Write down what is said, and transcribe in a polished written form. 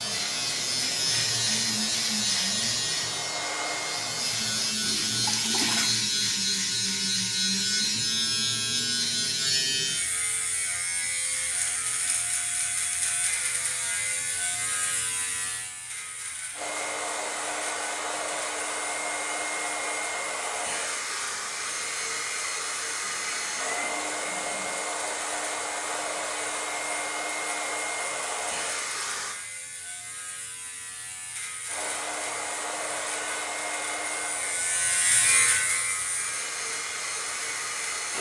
(no speech)